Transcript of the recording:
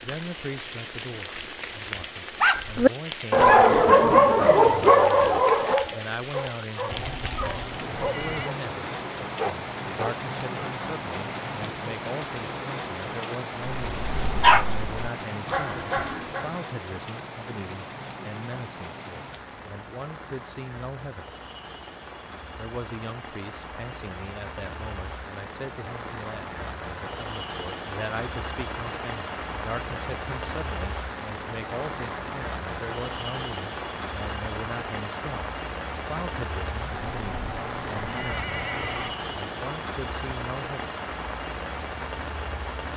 Then the priest shut the door and locked it. And the boy came and I went out into the darkness had come suddenly, and to make all things possible, there was no moon, and there were not any stars. Clouds had risen of an even and menacing sort, and one could see no heaven. There was a young priest passing me at that moment, and I said to him in Latin, that I could speak no Spanish. Darkness had come suddenly, and to make all things possible, there was no moon, and there were not any stars. Clouds had risen of an even and menacing sort, and one could see no heaven.